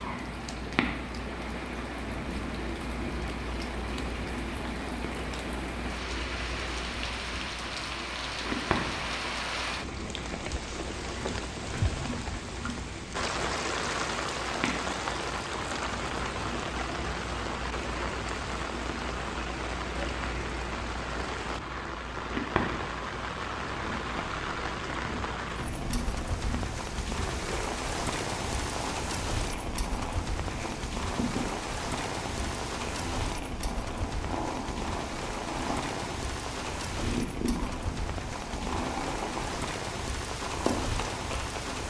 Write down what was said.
(no speech)